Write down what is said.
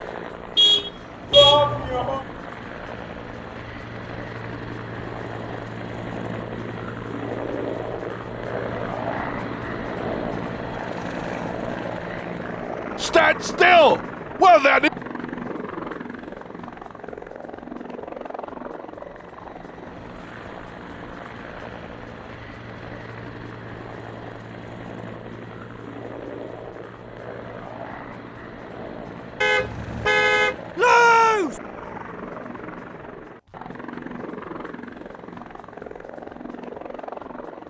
Stand still! Well then...